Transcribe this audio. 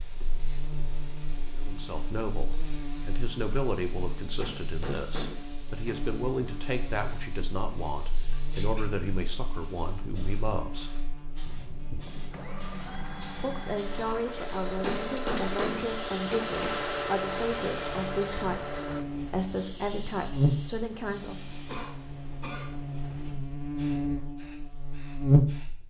Himself noble, and his nobility will have consisted in this, that he has been willing to take that which he does not want, in order that he may succor one whom he loves. Books and stories that are romantic, adventurous, and different are the favorites of this type, as does every type, certain kinds of